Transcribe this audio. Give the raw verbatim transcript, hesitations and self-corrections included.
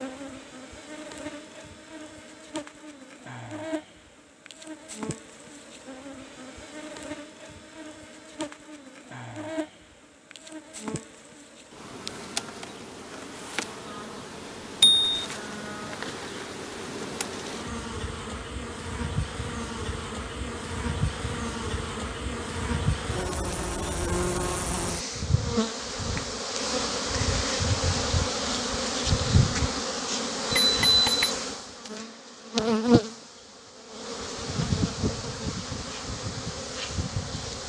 (no speech)